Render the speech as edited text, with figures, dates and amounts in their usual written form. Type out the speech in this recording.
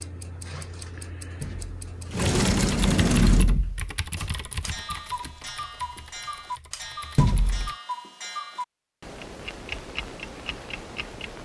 (no speech)